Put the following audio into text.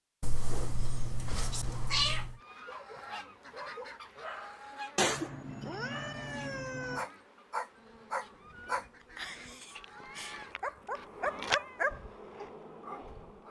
(no speech)